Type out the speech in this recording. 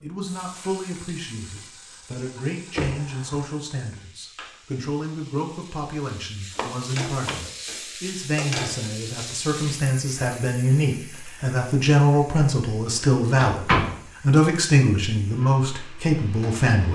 It was not fully appreciated that a great change in social standards, controlling the growth of population, was in progress. It is vain to say that the circumstances have been unique, and that the general principle is still valid, and of extinguishing the most capable family.